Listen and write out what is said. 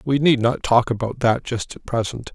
We need not talk about that just at present.